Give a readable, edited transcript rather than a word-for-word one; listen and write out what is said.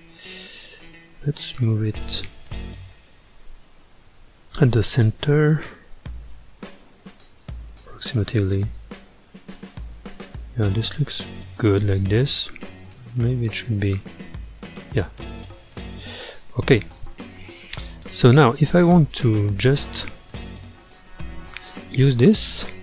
Let's move it at the center approximately. Yeah, this looks good like this. Maybe it should be, yeah. Okay, so now if I want to just use this